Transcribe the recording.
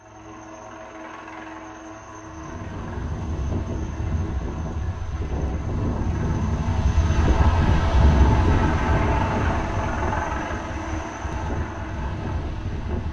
(no speech)